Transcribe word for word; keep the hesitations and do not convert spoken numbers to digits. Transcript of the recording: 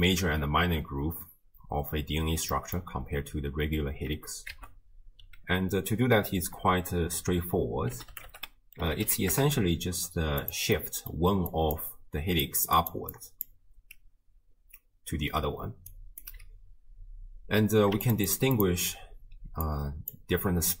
major and the minor groove of a D N A structure compared to the regular helix. And uh, to do that is quite uh, straightforward. Uh, it's essentially just uh, shift one of the helix upwards to the other one. And uh, we can distinguish uh, different